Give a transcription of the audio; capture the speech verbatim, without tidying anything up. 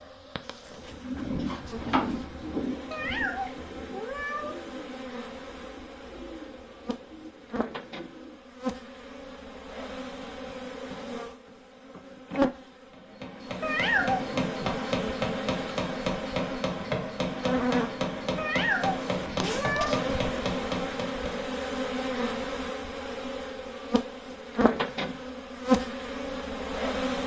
(no speech)